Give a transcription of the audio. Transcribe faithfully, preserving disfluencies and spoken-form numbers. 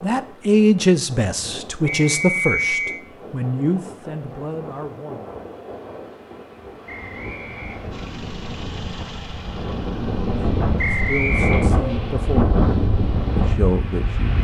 That age is best, which is the first, when youth and blood are one. Still succeed before her. The show that she